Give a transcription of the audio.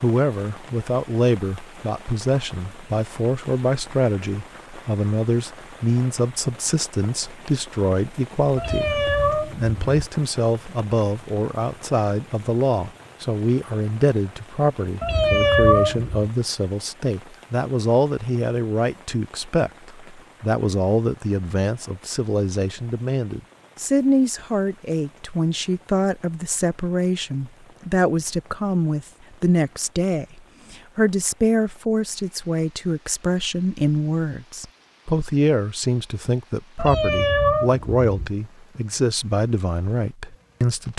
Whoever, without labor, got possession, by force or by strategy, of another's means of subsistence, destroyed equality, and placed himself above or outside of the law. So we are indebted to property for the creation of the civil state. That was all that he had a right to expect. That was all that the advance of civilization demanded. Sidney's heart ached when she thought of the separation that was to come with the next day. Her despair forced its way to expression in words. Pothier seems to think that property, like royalty, exists by divine right, instituted